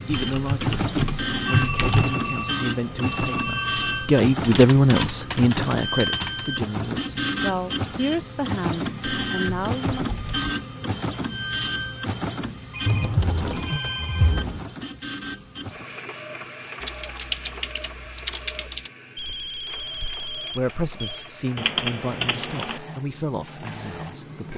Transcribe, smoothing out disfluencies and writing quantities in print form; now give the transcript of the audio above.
Even the largest kids, when the capable accounts of the event to his paper, gave, with everyone else, the entire credit for General Ross. Well, here's the hand, and now you must... Where a precipice seemed to invite me to stop, and we fell off in the arms of the poor